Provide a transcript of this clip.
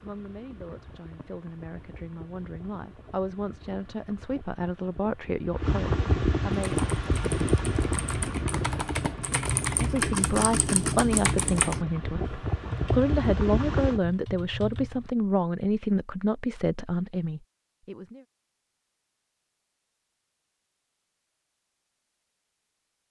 Among the many billets which I have filled in America during my wandering life, I was once janitor and sweeper at a laboratory at York College. I made everything bright and funny I could think of went into it. Clorinda had long ago learned that there was sure to be something wrong in anything that could not be said to Aunt Emmy. It was near